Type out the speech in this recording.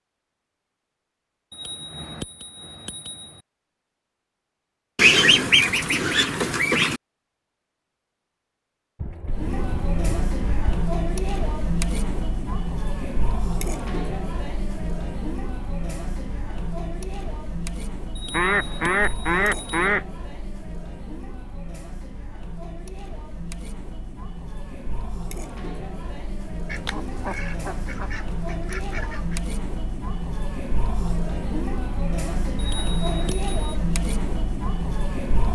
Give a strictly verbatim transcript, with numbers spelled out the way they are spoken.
(no speech)